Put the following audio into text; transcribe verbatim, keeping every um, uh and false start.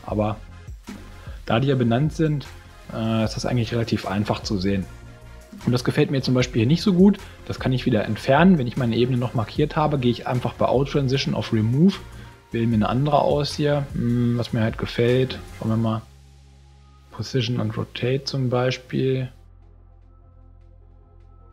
Aber da die ja benannt sind, äh, ist das eigentlich relativ einfach zu sehen. Und das gefällt mir zum Beispiel hier nicht so gut. Das kann ich wieder entfernen. Wenn ich meine Ebene noch markiert habe, gehe ich einfach bei Auto-Transition auf Remove, wähle mir eine andere aus hier, hm, was mir halt gefällt. Schauen wir mal. Position und Rotate zum Beispiel.